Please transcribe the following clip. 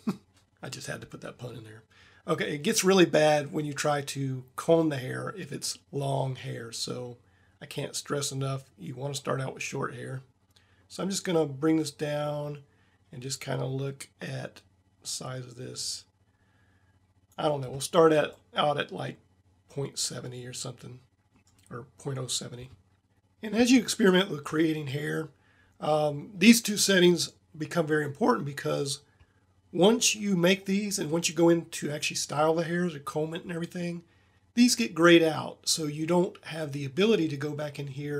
I just had to put that pun in there. Okay, it gets really bad when you try to comb the hair if it's long hair. So I can't stress enough, you want to start out with short hair. So I'm just going to bring this down and just kind of look at the size of this. I don't know, we'll start out at like 0.70 or something, or 0.070. And as you experiment with creating hair, these two settings become very important, because once you make these and once you go in to actually style the hairs or comb it and everything, these get grayed out. So you don't have the ability to go back in here